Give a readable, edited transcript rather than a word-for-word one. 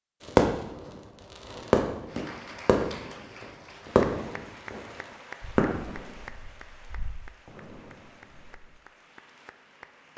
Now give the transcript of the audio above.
(no speech)